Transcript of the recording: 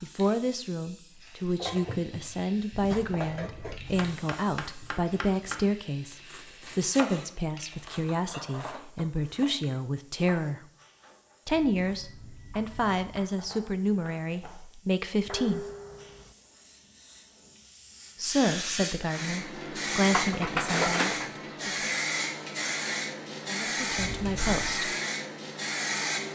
before this room, to which you could ascend by the grand, and go out by the back staircase. The servants passed with curiosity, and Bertuccio with terror. 10 years, and 5 as a supernumerary, make 15. Sir, said the gardener, glancing at the sundial, I must return to my post.